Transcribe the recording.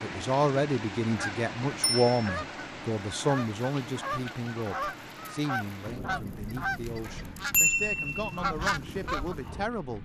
It was already beginning to get much warmer, though the sun was only just peeping up, seemingly from beneath the ocean. Mistake and gotten on the wrong ship, it will be terrible.